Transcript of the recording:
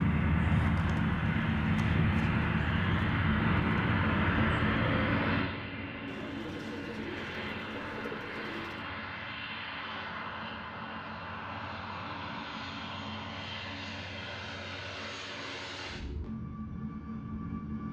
(no speech)